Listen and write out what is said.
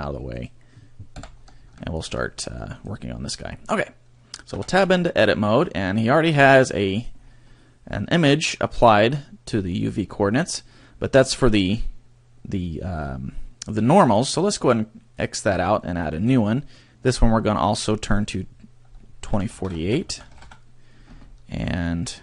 out of the way. And we'll start working on this guy. Okay, so we'll tab into edit mode, and he already has an image applied to the UV coordinates, but that's for the normals. So let's go ahead and X that out and add a new one. This one we're going to also turn to 2048, and